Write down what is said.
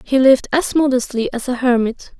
He lived as modestly as a hermit,